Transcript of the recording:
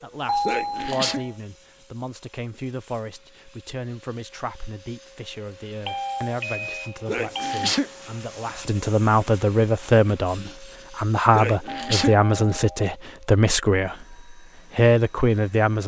At last, towards evening, the monster came through the forest, returning from his trap in a deep fissure of the earth. And they adventured into the Black Sea, and at last into the mouth of the river Thermodon, and the harbour of the Amazon city, Themyscira. Here the queen of the Amazon